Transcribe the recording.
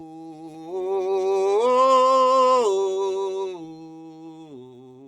(no speech)